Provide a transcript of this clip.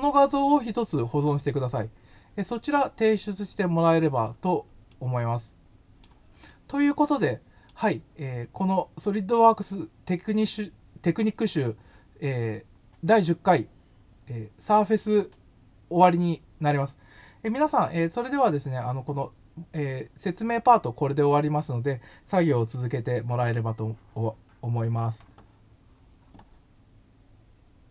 この画像を一つ保存してください。そちら提出してもらえればと思います。ということで、はい、この SolidWorks テクニック集、第10回、サーフェス終わりになります。皆さん、それではですね、この、説明パートこれで終わりますので、作業を続けてもらえればと思います。